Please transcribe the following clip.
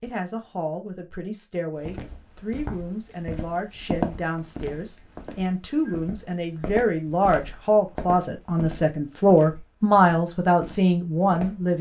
It has a hall with a pretty stairway, 3 rooms and a large shed downstairs, and 2 rooms and a very large hall closet on the 2nd floor. Miles without seeing one living